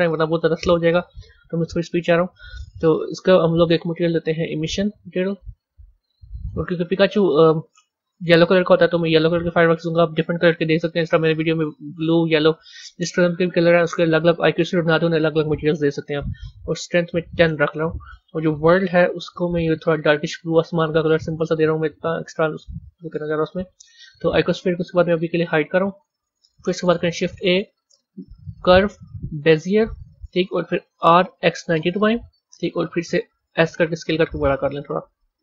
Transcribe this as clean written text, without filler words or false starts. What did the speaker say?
Time वरना बहुत ज़्यादा स्लो हो जाएगा, तो मैं थोड़ी स्पीड चाह रहा हूँ। तो इसका हम लोग एक मटेरियल देते हैं इमिशन मटेरियल, और क्योंकि पिकाचू येलो कलर का होता है तो मैं येलो कलर के फायरवर्क्स दूंगा। आप डिफरेंट कलर के देख सकते हैं, इस तरह मेरे वीडियो में ब्लू येलो जिस तरह के कलर है उसके अलग अलग एक्यूरेसी बना दूँ, अलग अलग मटेरियल्स दे सकते हैं आप। और स्ट्रेंथ में 10 रख रहा हूँ, और जो वर्ल्ड है उसको मैं ये थोड़ा डार्किश ब्लू आसमान का कलर सिंपल सा दे रहा हूँ, मैं इतना एक्स्ट्रा करना चाह रहा हूँ उसमें। तो आइकोस्फीयर को उसके बाद मैं अभी के लिए हाइड कर रहा हूँ। फिर इसके बाद करें शिफ्ट ए, कर्व, बेजियर, ठीक, और फिर RX90 दबाएं, ठीक, और फिर से S करके स्केल करके बड़ा कर लें थोड़ा।